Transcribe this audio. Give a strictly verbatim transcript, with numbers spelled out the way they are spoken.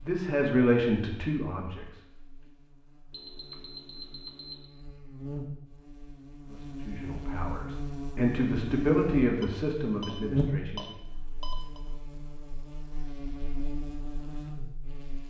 This has relation to two objects. Constitutional powers, and to the stability of the system of administration.